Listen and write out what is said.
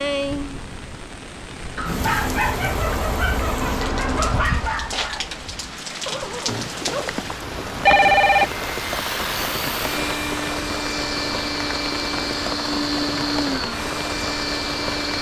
(no speech)